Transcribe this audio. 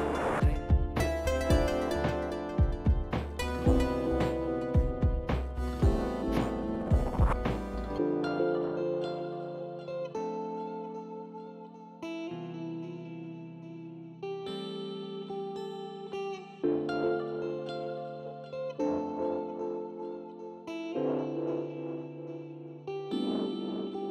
(no speech)